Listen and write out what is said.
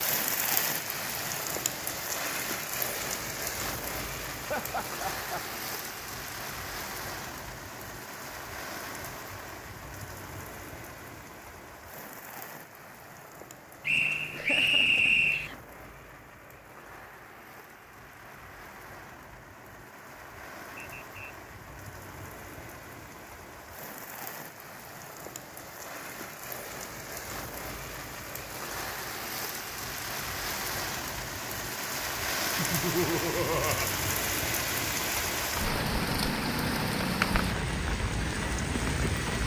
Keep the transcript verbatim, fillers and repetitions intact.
(no speech)